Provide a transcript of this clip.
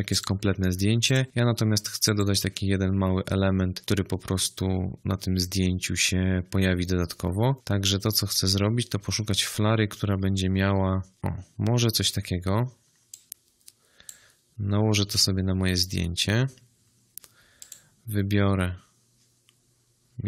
jakieś kompletne zdjęcie. Ja natomiast chcę dodać taki jeden mały element, który po prostu na tym zdjęciu się pojawi dodatkowo. Także to, co chcę zrobić, to poszukać flary, która będzie miała może coś takiego. Nałożę to sobie na moje zdjęcie. Wybiorę